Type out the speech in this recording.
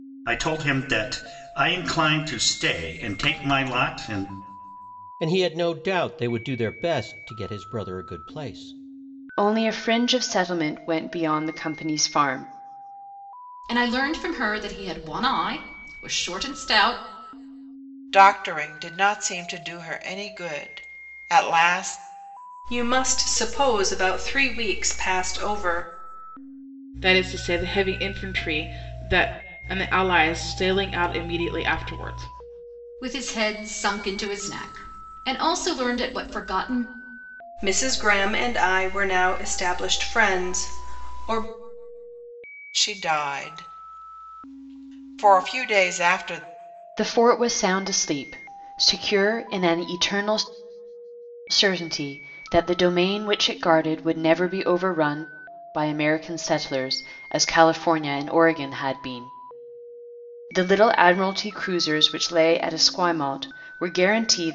I told him that I inclined to stay and take my lot, and he had no doubt they would do their best to get his brother a good place. Only a fringe of settlement went beyond the company's farm. And I learned from her that he had one eye, was short and stout. Doctoring did not seem to do her any good. At last, you must suppose about 3 weeks passed over. That is to say, the heavy infantry and the Allies sailing out immediately afterwards. With his head sunk into his neck, and also learned at what forgotten. Mrs. Graham and I were now established friends, or she died. For a few days after, the fort was sound asleep, secure in an eternal certainty that the domain which it guarded would never be overrun by American settlers as California and Oregon had been. The little Admiralty cruisers which lay at Esquimalt were guaranteed